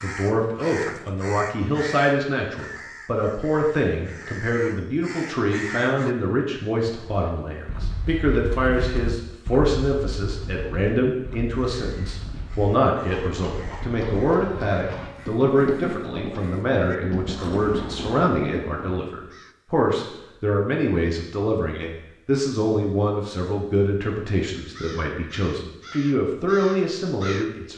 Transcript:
The dwarf oak on the rocky hillside is natural, but a poor thing compared with the beautiful tree found in the rich, moist bottomlands. A speaker that fires his force and emphasis at random into a sentence will not get results. To make the word emphatic, deliver it differently from the manner in which the words surrounding it are delivered. Of course, there are many ways of delivering it. This is only one of several good interpretations that might be chosen. After you have thoroughly assimilated its